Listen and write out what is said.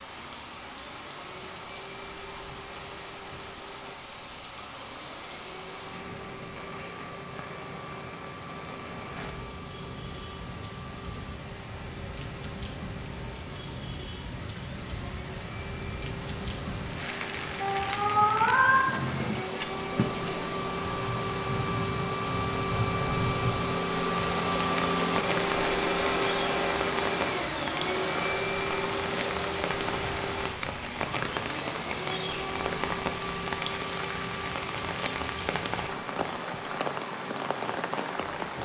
(no speech)